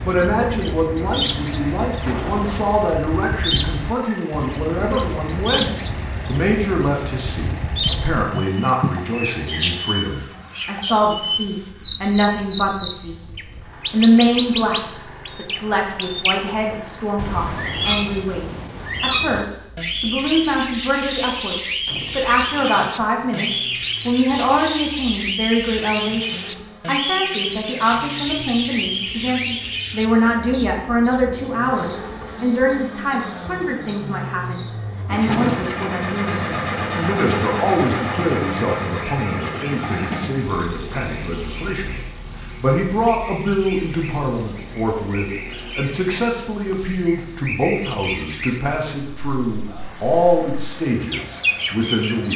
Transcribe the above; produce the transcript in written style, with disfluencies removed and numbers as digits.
But imagine what life would be like if one saw that erection confronting one wherever one went. The Major left his seat, apparently not rejoicing in his freedom. I saw the sea, and nothing but the sea. And the main black, but flecked with white heads of storm tossed, angry wave. At first, the balloon mounted brightly upwards, but after about 5 minutes, when we had already attained very great elevation, I fancied that the objects on the plain beneath began to... They were not due yet for another 2 hours, and during this time 100 things might happen, any one of which would undoom me. The minister always declared himself an opponent of anything savoring of panic legislation, but he brought a bill into Parliament forthwith and successfully appealed to both houses to pass it through all its stages within the week.